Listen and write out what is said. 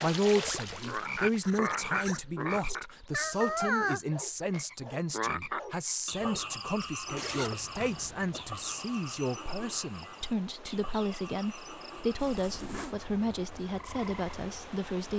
My lord, said he, there is no time to be lost. The Sultan is incensed against you, has sent to confiscate your estates and to seize your person. Turned to the palace again. They told us what Her Majesty had said about us the first day